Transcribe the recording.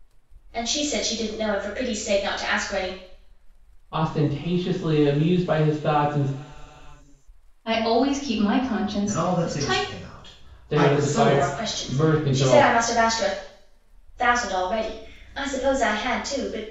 And she said she didn't know, and for pity's sake not to ask for any. Ostentatiously amused by his thoughts, and I always keep my conscience. And all the things came out. There was some more questions. She said I must have asked her 1,000 already. I suppose I had too, but